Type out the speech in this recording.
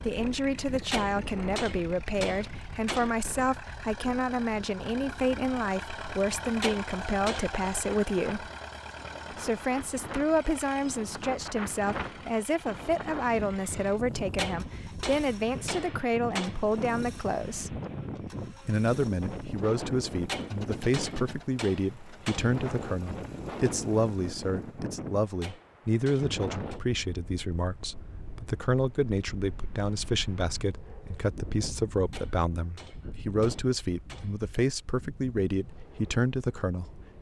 The injury to the child can never be repaired, and for myself, I cannot imagine any fate in life worse than being compelled to pass it with you." Sir Francis threw up his arms and stretched himself as if a fit of idleness had overtaken him, then advanced to the cradle and pulled down the clothes. In another minute, he rose to his feet, and with a face perfectly radiant, he turned to the colonel. "It's lovely, sir, it's lovely." Neither of the children appreciated these remarks, but the colonel good-naturedly put down his fishing basket and cut the pieces of rope that bound them. He rose to his feet, and with a face perfectly radiant, he turned to the colonel.